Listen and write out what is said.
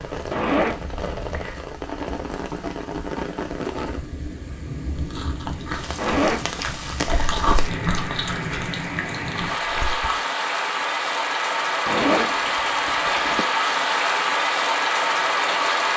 (no speech)